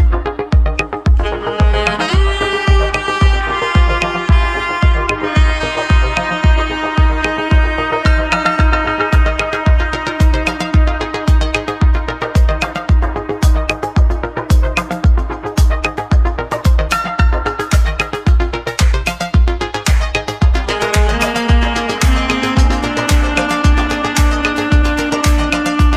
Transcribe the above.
(no speech)